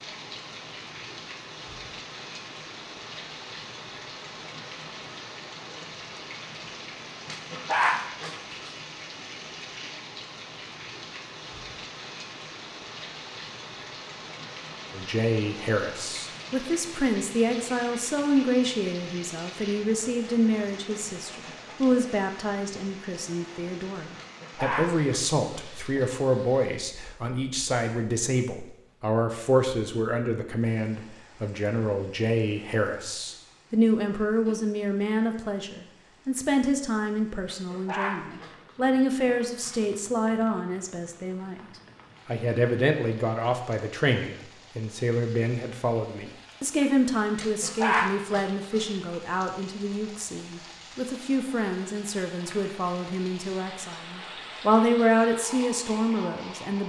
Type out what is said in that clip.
J. Harris. With this prince, the exile so ingratiated himself that he received in marriage his sister, who was baptized and christened Theodora. At every assault, 3 or 4 boys on each side were disabled. Our forces were under the command of General J. Harris. The new emperor was a mere man of pleasure, and spent his time in personal enjoyment, letting affairs of state slide on as best they might. I had evidently got off by the train, and Sailor Ben had followed me. This gave him time to escape, and he fled in a fishing boat out into the Euxine, with a few friends and servants who had followed him into exile. While they were out at sea, a storm arose, and the